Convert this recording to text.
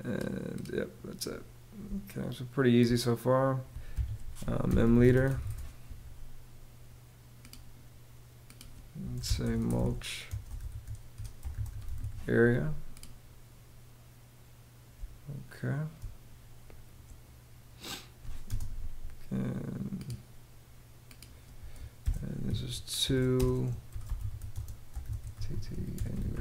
And yep, that's it. Okay, so pretty easy so far. Mleader. Let's say mulch area. Okay. And this is 2 TT